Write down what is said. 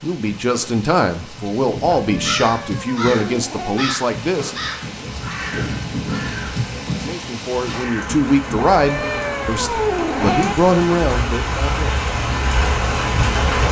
You'll be just in time, for we'll all be shocked if you run against the police like this. Making for it when you're too weak to ride. But we brought him round bit by bit.